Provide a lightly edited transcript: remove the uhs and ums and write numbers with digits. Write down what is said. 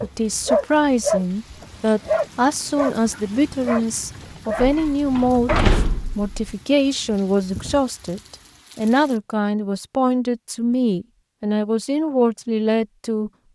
It is surprising that as soon as the bitterness of any new mode of mortification was exhausted, another kind was pointed to me, and I was inwardly led to